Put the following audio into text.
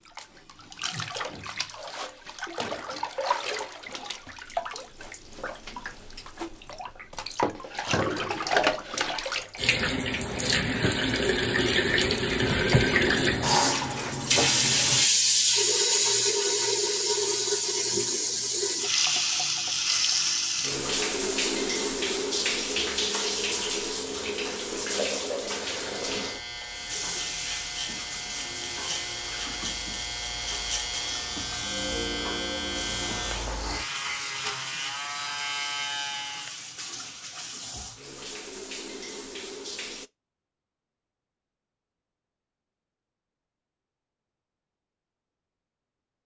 (no speech)